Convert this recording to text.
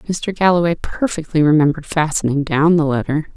Mr. Galloway perfectly remembered fastening down the letter